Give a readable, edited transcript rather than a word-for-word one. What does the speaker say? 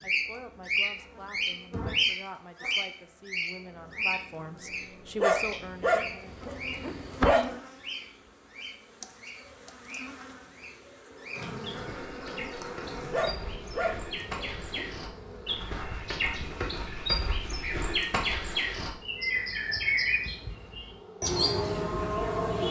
I spoiled my gloves flapping and quite forgot my dislike of seeing women on platforms. She was so earnest.